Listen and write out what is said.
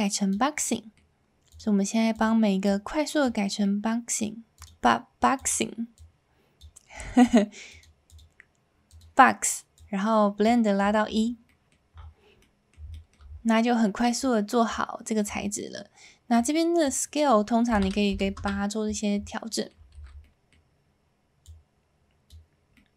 改成 boxing， 所以我们现在帮每一个快速的改成 boxing，boxing， box， 然后 blend 拉到1，那就很快速的做好这个材质了。那这边的 scale 通常你可以把它做一些调整。